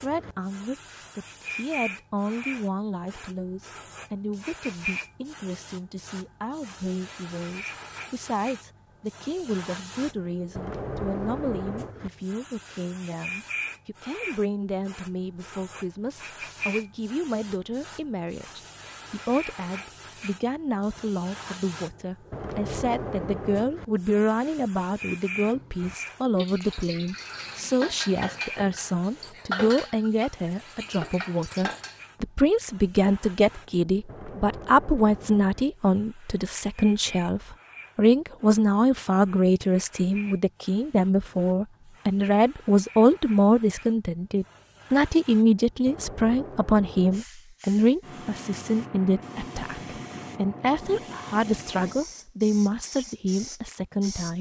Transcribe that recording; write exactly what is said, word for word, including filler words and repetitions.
Fred admits that he had only one life to lose, and it would be interesting to see how brave he was. Besides, the king would have good reason to annul him if you overcame them. You can bring them to me before Christmas. I will give you my daughter in marriage. The old hag began now to long for the water, and said that the girl would be running about with the gold piece all over the plain. So she asked her son to go and get her a drop of water. The prince began to get giddy, but up went Snati on to the second shelf. Ring was now in far greater esteem with the king than before, and Red was all the more discontented. Snati immediately sprang upon him, and Ring assisted in the attack, and after a hard struggle they mastered him a second time.